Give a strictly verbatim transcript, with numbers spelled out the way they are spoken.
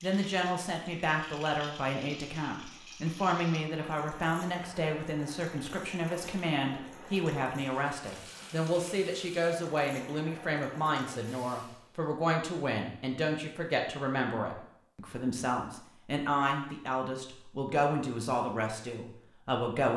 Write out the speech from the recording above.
Then the general sent me back the letter by an aide-de-camp, informing me that if I were found the next day within the circumscription of his command, he would have me arrested. Then we'll see that she goes away in a gloomy frame of mind, said Nora, for we're going to win, and don't you forget to remember it. For themselves, and I, the eldest, will go and do as all the rest do. I will go